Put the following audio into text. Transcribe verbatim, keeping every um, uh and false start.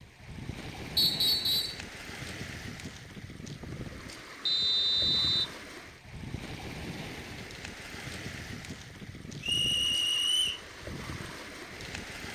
(no speech)